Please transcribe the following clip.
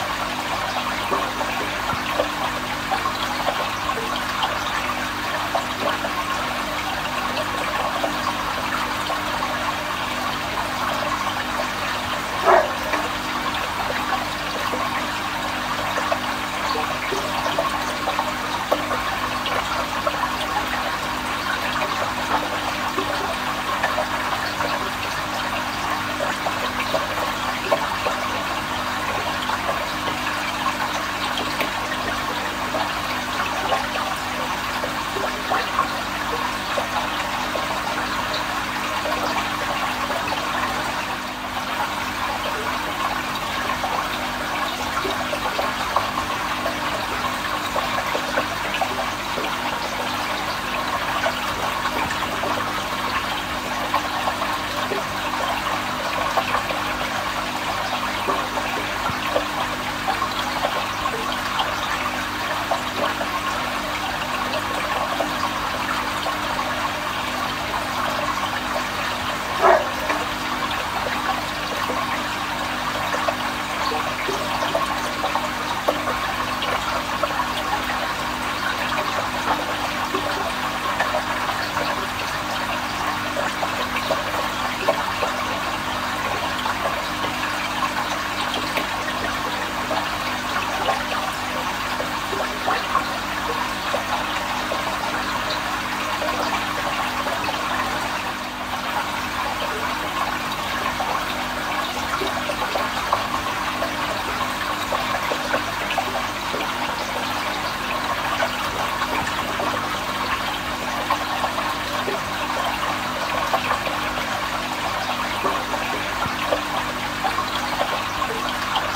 (no speech)